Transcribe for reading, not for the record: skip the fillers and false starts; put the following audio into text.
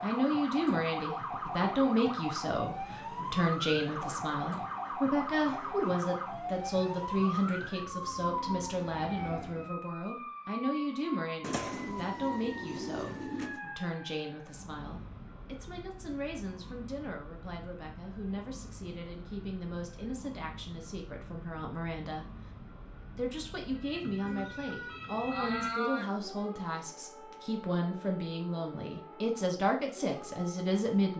"I know you do, Mirandy, but that don't make you so," returned Jane with a smile. "Rebecca, who was it that sold the 300 cakes of soap to Mr. Ladd in North Riverboro?" "I know you do, Mirandy, but that don't make you so," returned Jane with a smile. "It's my nuts and raisins from dinner," replied Rebecca, who never succeeded in keeping the most innocent action a secret from her Aunt Miranda. "They're just what you gave me on my plate. All one's little household tasks keep one from being lonely. It's as dark at 6 as it is at midnight.